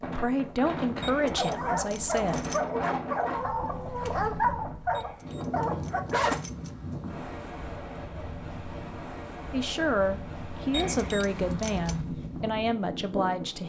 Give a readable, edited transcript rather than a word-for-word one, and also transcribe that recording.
Right, don't encourage him, as I said. Be sure, he is a very good man, and I am much obliged to him.